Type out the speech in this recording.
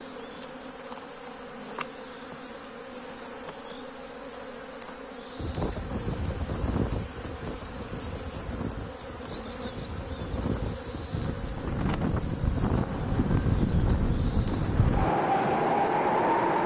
(no speech)